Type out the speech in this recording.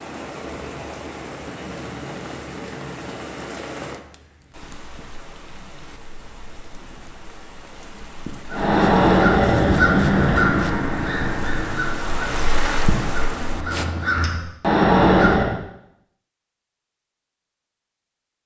(no speech)